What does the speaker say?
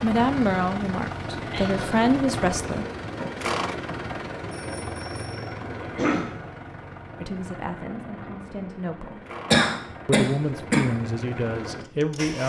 Madame Merle remarked that her friend was restless. Artists of Athens and Constantinople. With a woman's feelings as he does every hour.